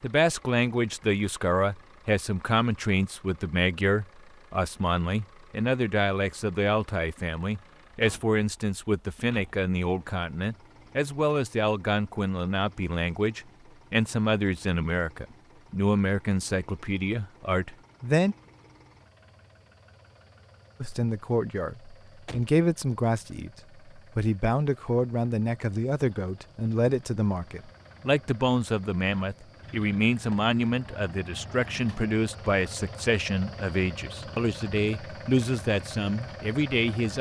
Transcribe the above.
The Basque language, the Euskara, has some common traits with the Magyar, Osmanli, and other dialects of the Altai family, as for instance with the Finnic on the Old Continent, as well as the Algonquin Lenape language, and some others in America. New American Encyclopedia, Art. Then, in the courtyard, and gave it some grass to eat, but he bound a cord round the neck of the other goat and led it to the market. Like the bones of the mammoth, it remains a monument of the destruction produced by a succession of ages. $1 a day loses that sum every day he is